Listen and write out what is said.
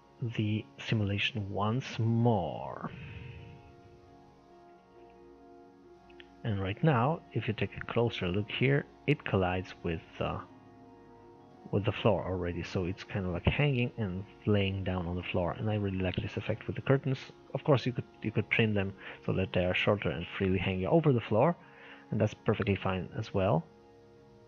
the simulation once more. And right now, if you take a closer look here, it collides with the floor already, so it's kind of like hanging and laying down on the floor. And I really like this effect with the curtains. Of course, you could trim them so that they are shorter and freely hanging over the floor, and that's perfectly fine as well.